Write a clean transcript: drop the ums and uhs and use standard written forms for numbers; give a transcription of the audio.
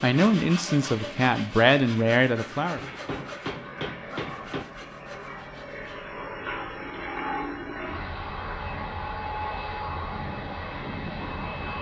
I know an instance of a cat bred and reared at a flower bed.